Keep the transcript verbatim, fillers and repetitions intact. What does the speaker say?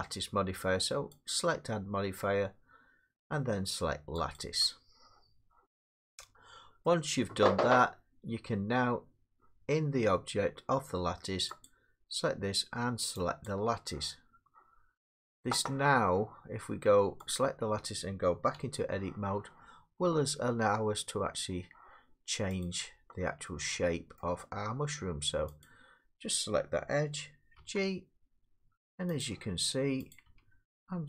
lattice modifier. So select add modifier and then select lattice. Once you've done that, you can now in the object of the lattice select this and select the lattice. This now, if we go select the lattice and go back into edit mode, will allow us to actually change the actual shape of our mushroom. So just select that edge, G, and as you can see, I'm